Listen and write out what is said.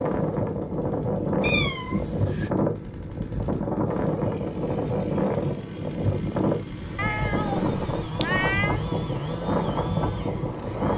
(no speech)